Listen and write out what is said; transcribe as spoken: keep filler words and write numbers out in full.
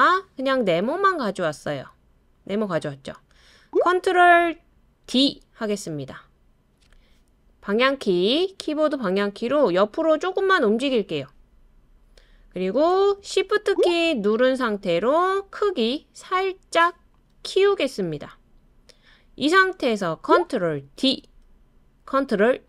아, 그냥 네모만 가져왔어요. 네모 가져왔죠. 컨트롤 디 하겠습니다. 방향키, 키보드 방향키로 옆으로 조금만 움직일게요. 그리고 시프트 키 누른 상태로 크기 살짝 키우겠습니다. 이 상태에서 컨트롤 디, 컨트롤